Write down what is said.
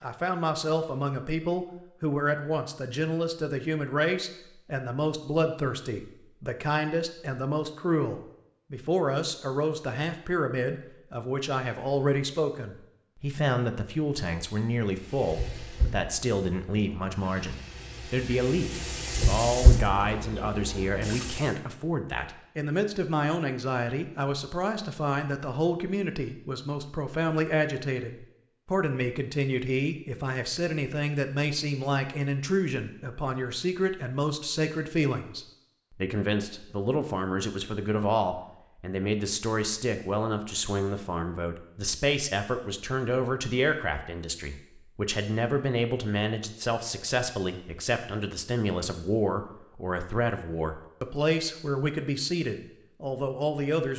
I found myself among a people who were at once the gentlest of the human race and the most bloodthirsty, the kindest and the most cruel. Before us arose the half pyramid of which I have already spoken. He found that the fuel tanks were nearly full, but that still didn't leave much margin. There'd be a leak, with all the guides and others here, and we can't afford that. In the midst of my own anxiety, I was surprised to find that the whole community was most profoundly agitated. "Pardon me," continued he, "if I have said anything that may seem like an intrusion upon your secret and most sacred feelings." They convinced the little farmers it was for the good of all, and they made the story stick well enough to swing the farm vote. The space effort was turned over to the aircraft industry, which had never been able to manage itself successfully except under the stimulus of war or a threat of war. A place where we could be seated, although all the others